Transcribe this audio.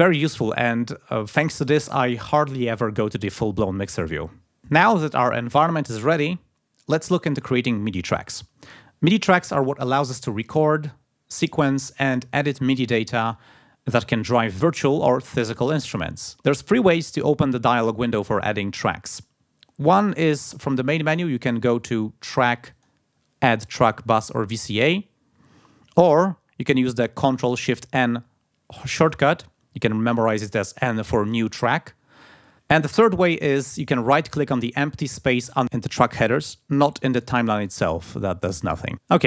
very useful, and thanks to this, I hardly ever go to the full-blown mixer view. Now that our environment is ready, let's look into creating MIDI tracks. MIDI tracks are what allows us to record, sequence, and edit MIDI data that can drive virtual or physical instruments. There's 3 ways to open the dialog window for adding tracks. One is from the main menu, you can go to Track, Add Track Bus or VCA, or you can use the Ctrl-Shift-N shortcut. You can memorize it as N for new track. And the third way is you can right-click on the empty space in the track headers, not in the timeline itself. That does nothing. Okay,